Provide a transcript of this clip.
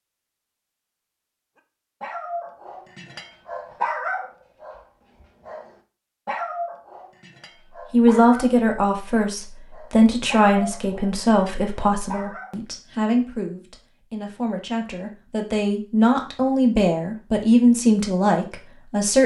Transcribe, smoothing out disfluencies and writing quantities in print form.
He resolved to get her off first, then to try and escape himself if possible. Having proved in a former chapter that they not only bear, but even seem to like, a certain